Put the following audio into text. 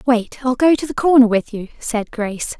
"Wait, I'll go to the corner with you," said Grace.